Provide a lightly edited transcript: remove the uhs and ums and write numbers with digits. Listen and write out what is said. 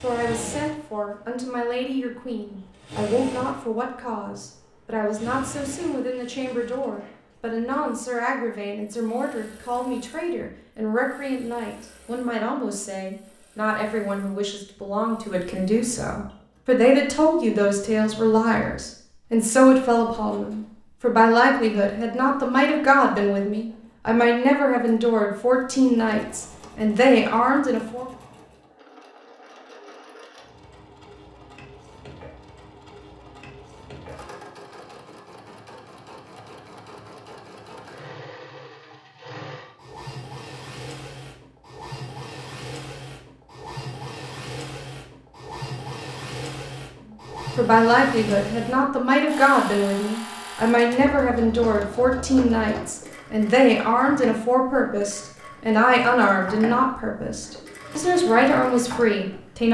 For I was sent for unto my lady your queen. I wot not for what cause, but I was not so soon within the chamber door. But anon Sir Agravaine and Sir Mordred called me traitor and recreant knight. One might almost say, not everyone who wishes to belong to it can do so. For they that told you those tales were liars, and so it fell upon them. For by likelihood, had not the might of God been with me, I might never have endured 14 nights, and they armed in a form. For by likelihood, had not the might of God been with me, I might never have endured 14 nights, and they armed and afore-purposed, and I unarmed and not purposed. Prisoner's right arm was free,